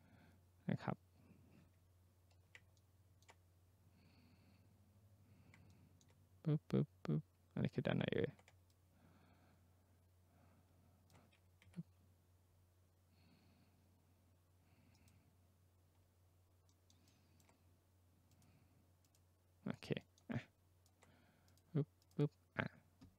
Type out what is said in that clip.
นะครับปึ๊บอันนี้คือด้านไหนโอเคปึ๊บ